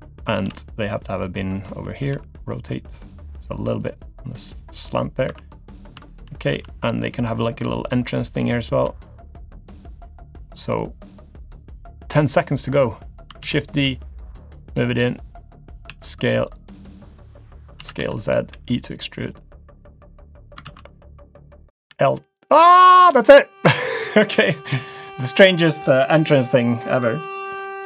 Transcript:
and they have to have a bin over here. Rotate. It's a little bit on the slant there. Okay, and they can have like a little entrance thing here as well. So 10 seconds to go. Shift D, move it in, scale, scale Z, E to extrude. L. Ah, that's it. Okay, the strangest entrance thing ever.